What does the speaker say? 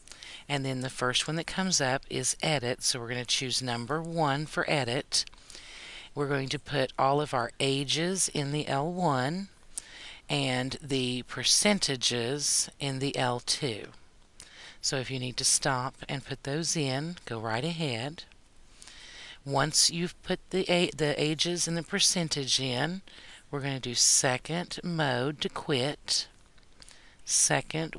And then the first one that comes up is edit, so we're going to choose number 1 for edit. We're going to put all of our ages in the L1 and the percentages in the L2. So if you need to stop and put those in, go right ahead. Once you've put the ages and the percentage in, we're going to do second mode to quit, second